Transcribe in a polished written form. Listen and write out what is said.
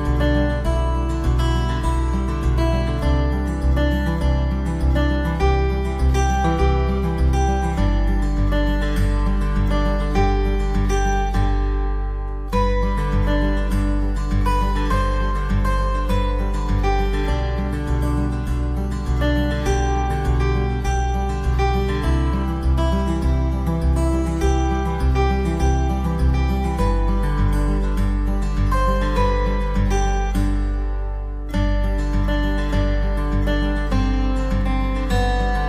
(no speech)